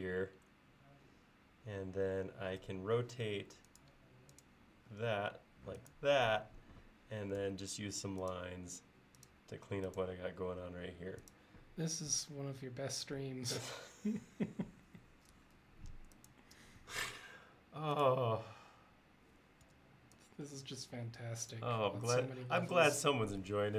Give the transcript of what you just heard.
here, and then I can rotate that like that, and then just use some lines to clean up what I got going on right here. This is one of your best streams. Oh, this is just fantastic. Oh, I'm glad someone's enjoying it.